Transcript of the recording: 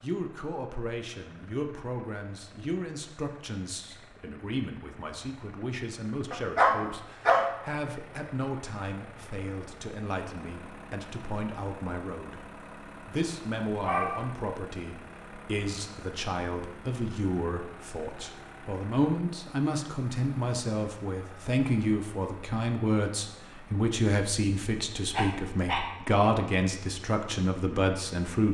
Your cooperation, your programs, your instructions, in agreement with my secret wishes and most cherished hopes, have at no time failed to enlighten me and to point out my road. This memoir on property is the child of your thought. For the moment, I must content myself with thanking you for the kind words in which you have seen fit to speak of me. Guard against destruction of the buds and fruit